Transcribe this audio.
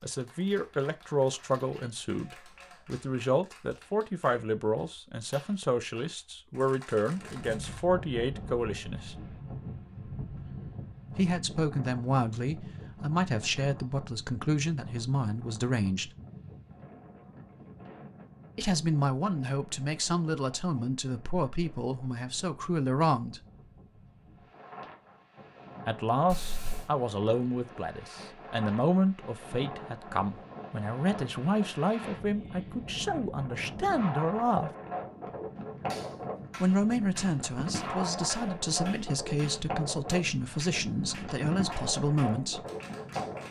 A severe electoral struggle ensued, with the result that 45 liberals and 7 socialists were returned against 48 coalitionists. He had spoken them wildly, and might have shared the butler's conclusion that his mind was deranged. It has been my one hope to make some little atonement to the poor people whom I have so cruelly wronged. At last I was alone with Gladys, and the moment of fate had come. When I read his wife's life of him, I could so understand her love. When Romain returned to us, it was decided to submit his case to consultation of physicians at the earliest possible moment.